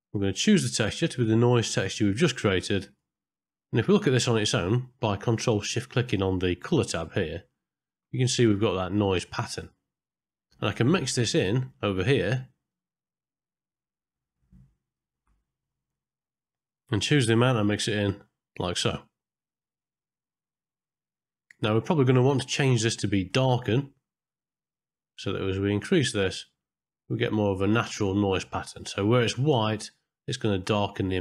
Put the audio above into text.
we're going to choose the texture to be the noise texture we've just created. And if we look at this on its own, by Control-Shift-clicking on the Colour tab here, you can see we've got that noise pattern. And I can mix this in over here and choose the amount I mix it in, like so. Now we're probably going to want to change this to be darken, so that as we increase this, we get more of a natural noise pattern. So where it's white, it's going to darken the